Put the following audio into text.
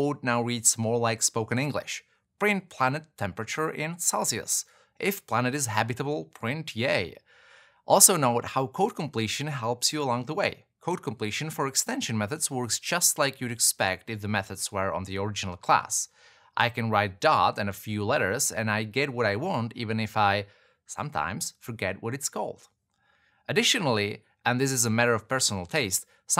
Code now reads more like spoken English. Print planet temperature in Celsius. If planet is habitable, print yay. Also note how code completion helps you along the way. Code completion for extension methods works just like you'd expect if the methods were on the original class. I can write dot and a few letters and I get what I want even if I sometimes forget what it's called. Additionally, and this is a matter of personal taste,